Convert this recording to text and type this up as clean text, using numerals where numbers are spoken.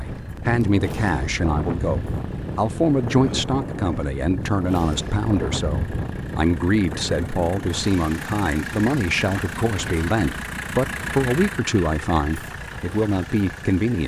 Hand me the cash and I will go. I'll form a joint stock company and turn an honest £1 or so. I'm grieved, said Paul, to seem unkind. The money shall of course be lent, but for a week or two I find it will not be convenient.